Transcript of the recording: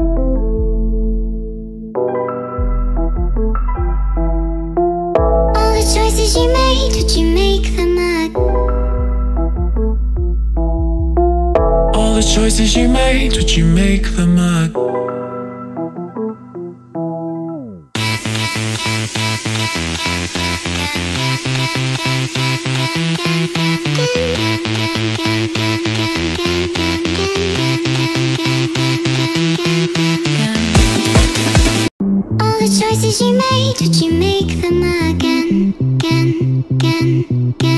Choices you made, did you make them up? All the choices you made, did you make them up? All the choices you made, did you make them again? Again, again, again.